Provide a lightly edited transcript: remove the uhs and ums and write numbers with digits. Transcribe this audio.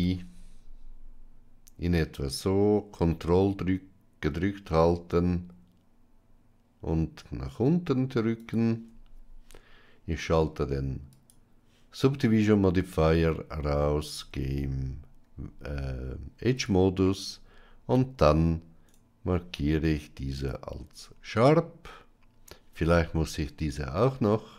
in etwa so, Ctrl gedrückt halten und nach unten drücken. Ich schalte den Subdivision Modifier raus, gehe im Edge-Modus und dann markiere ich diese als Sharp. Vielleicht muss ich diese auch noch